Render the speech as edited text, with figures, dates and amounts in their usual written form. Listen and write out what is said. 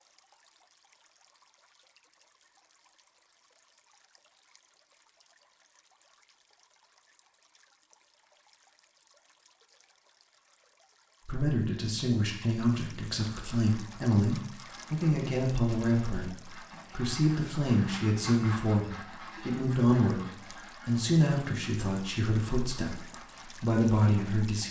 Permitted to distinguish any object except the flame. Emily, looking again upon the rampart, perceived the flame she had seen before. It moved onward, and soon after she thought she heard a footstep by the body of her deceased